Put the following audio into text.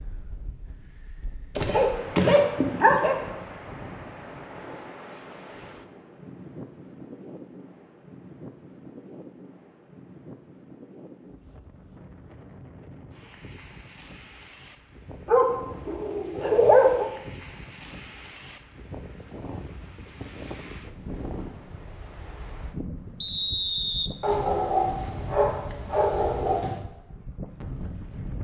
(no speech)